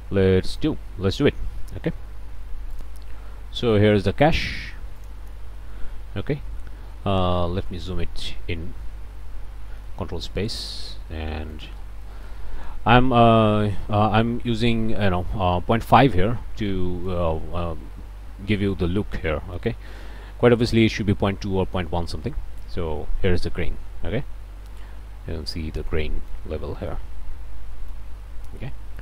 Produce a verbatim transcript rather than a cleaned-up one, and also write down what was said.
let's do let's do it. Okay, so here's the cache. Okay, uh, let me zoom it in, control space, and I'm uh, uh, I'm using you know uh, zero point five here to uh, uh, give you the look here. Okay, quite obviously it should be zero point two or zero point one something. So here's the grain. Okay, you can see the grain level here. Okay,